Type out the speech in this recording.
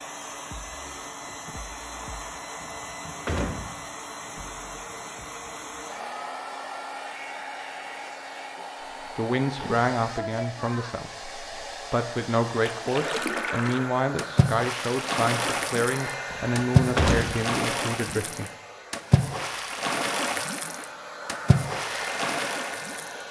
The wind sprang up again from the south, but with no great force, and meanwhile the sky showed signs of clearing and the moon appeared dimly through the drifting.